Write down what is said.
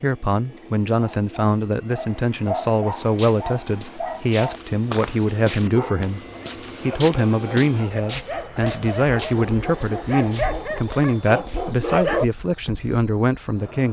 Hereupon, when Jonathan found that this intention of Saul was so well attested, he asked him what he would have him do for him. He told him of a dream he had, and desired he would interpret its meaning, complaining that, besides the afflictions he underwent from the king,